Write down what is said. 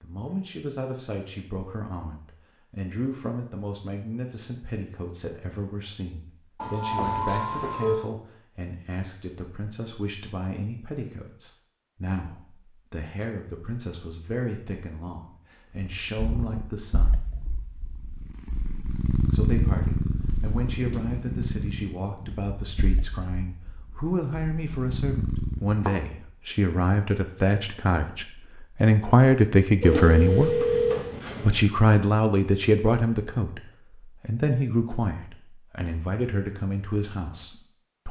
The moment she was out of sight she broke her almond, and drew from it the most magnificent petticoats that ever were seen. Then she went back to the castle and asked if the princess wished to buy any petticoats. Now the hair of the princess was very thick and long, and shone like the sun. So they parted, and when she arrived at the city she walked about the streets crying, "Who will hire me for a servant?" One day she arrived at a thatched cottage, and inquired if they could give her any work. But she cried loudly that she had brought him the coat, and then he grew quiet, and invited her to come into his house.